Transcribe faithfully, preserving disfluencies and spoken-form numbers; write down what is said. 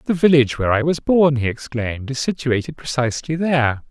"The village where I was born," he exclaimed, "is situated precisely there.